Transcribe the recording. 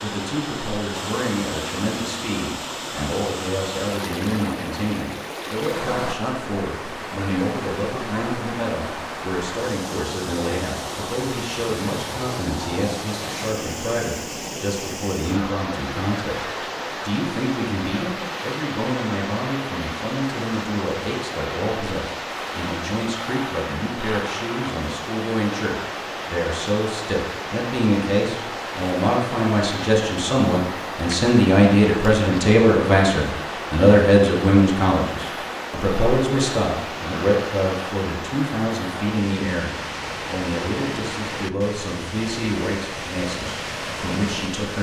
But the two propellers whirring at a tremendous speed, and all the chaos out of the union continued, the aircraft shot forward, running over the level ground of the meadow, where a starting course had been laid out. Although he showed much confidence, he asked Mr. Sharp private, just before the impromptu contest, "Do you think we can beat him? Every bone in my body, from the front to the medulla, aches like all possessed, and my joints creak like a new pair of shoes on a schoolboy in church. They are so stiff." That being the case, I will modify my suggestion somewhat and send the idea to President Taylor of Vassar and other heads of women's colleges. The propellers were stopped, and the Red Cloud floated 2,000 feet in the air, only a little distance below some fleecy white masses, from which she took her